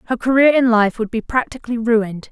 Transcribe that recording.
Her career in life would be practically ruined.